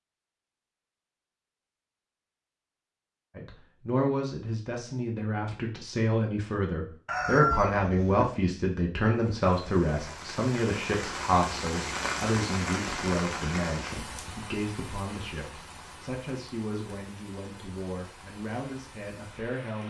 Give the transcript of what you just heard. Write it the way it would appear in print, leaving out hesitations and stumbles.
Right. Nor was it his destiny thereafter to sail any further. Thereupon, having well feasted, they turned themselves to rest, some near the ship's topsails, others indeed throughout the mansion. He gazed upon the ship, such as he was when he went to war, and round his head a fair helmet